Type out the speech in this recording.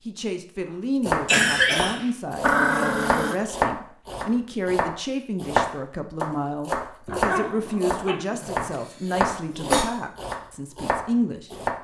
He chased Fidolini across the mountainside to arrest him, and he carried the chafing dish for a couple of miles because it refused to adjust itself nicely to the path, since it speaks English.